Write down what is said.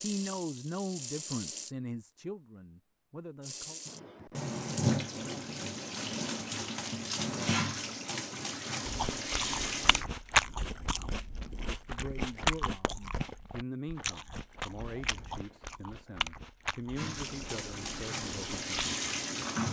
He knows no difference in his children, whether they're called. The brave Huron. In the meantime, the more aged chiefs in the Seine communed with each other in scarcely open secret.